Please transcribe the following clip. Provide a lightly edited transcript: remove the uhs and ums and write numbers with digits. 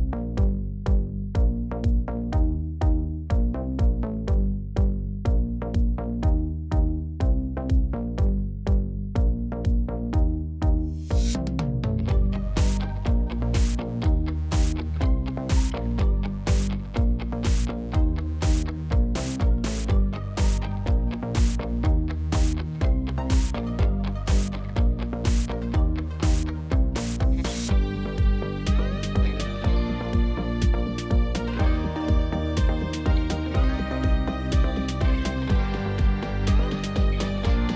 (no speech)